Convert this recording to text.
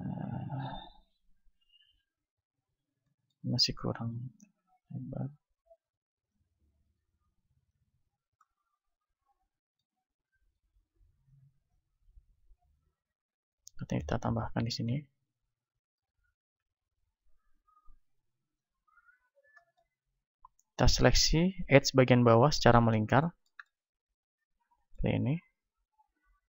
Masih kurang lebar. Nanti kita tambahkan di sini. Kita seleksi edge bagian bawah secara melingkar. Seperti ini.